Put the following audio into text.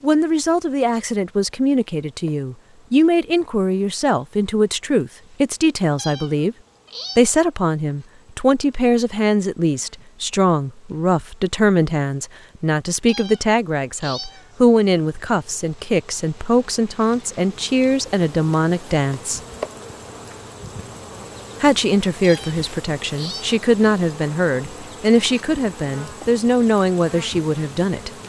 When the result of the accident was communicated to you, you made inquiry yourself into its truth, its details, I believe. They set upon him 20 pairs of hands at least, strong, rough, determined hands, not to speak of the tag-rag's help, who went in with cuffs and kicks and pokes and taunts and cheers and a demonic dance. Had she interfered for his protection, she could not have been heard, and if she could have been, there's no knowing whether she would have done it.